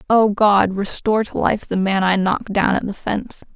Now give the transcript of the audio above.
Oh God, restore to life the man I knocked down at the fence.